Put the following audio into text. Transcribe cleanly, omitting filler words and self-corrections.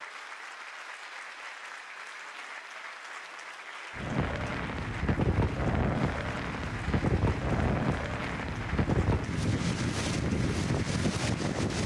(no speech)